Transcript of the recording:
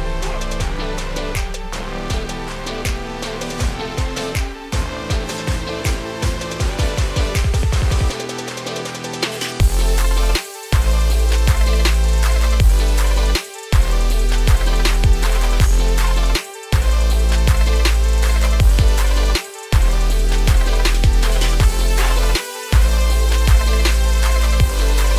(no speech)